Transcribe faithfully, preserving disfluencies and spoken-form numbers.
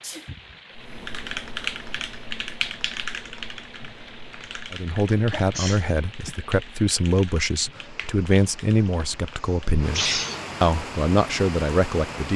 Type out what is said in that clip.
And holding her hat on her head as they crept through some low bushes to advance any more skeptical opinions. Oh, well, I'm not sure that I recollect the